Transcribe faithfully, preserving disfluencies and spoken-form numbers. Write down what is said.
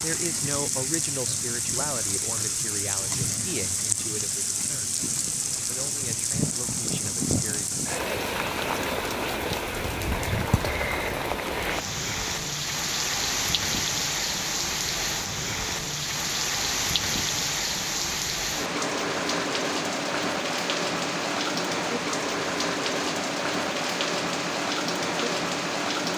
There is no original spirituality or materiality of being intuitively discerned, but only a translocation of experience.